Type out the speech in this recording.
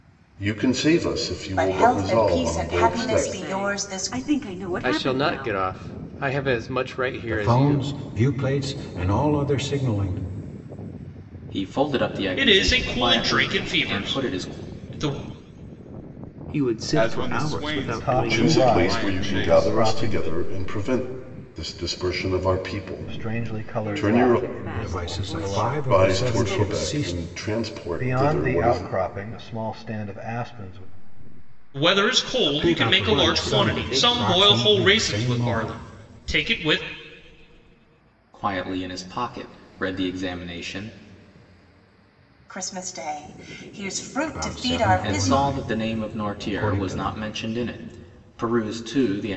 You can save us if you will but resolve peace and happiness be yours this week. I think I know what happened. I shall not get off. I have as much right here as phones, view plates, and all other signaling. He folded up the egg. It is a cooling drink in fevers. Put it as He would sit for hours without choose a place where you can gather us together and prevent this dispersion of our people. Strangely colored. Turn your devices like 5 or 7 towards Quebec and transport. Beyond the outcropping, a small stand of aspens. The weather is cold. You can make a large quantity. Some boil whole raisins with barley. Take it with. Quietly in his pocket, read the examination. Christmas Day. Here's fruit to feed our busy. And saw that the name of Nortier was not mentioned in it. Perused too the